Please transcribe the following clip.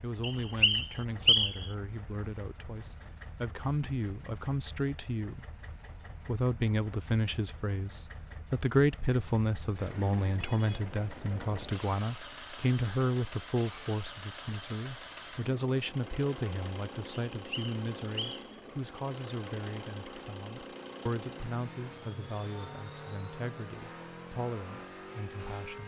It was only when, turning suddenly to her, he blurted out twice, "I've come to you. I've come straight to you," without being able to finish his phrase, that the great pitifulness of that lonely and tormented death in Costaguana came to her with the full force of its misery. Her desolation appealed to him like the sight of human misery whose causes are varied and profound. Words it pronounces have the value of acts of integrity, tolerance, and compassion.